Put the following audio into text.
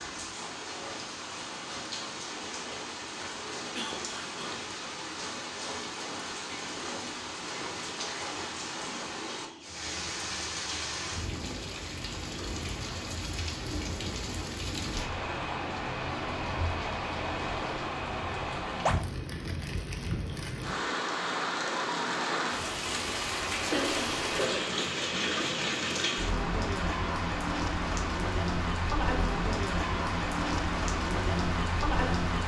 (no speech)